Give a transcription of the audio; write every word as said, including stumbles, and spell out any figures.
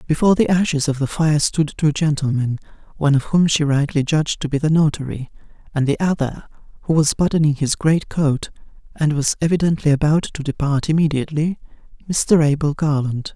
Before the ashes of the fire stood two gentlemen, one of whom she rightly judged to be the notary, and the other, who was buttoning his great coat, and was evidently about to depart immediately, Mister Abel Garland.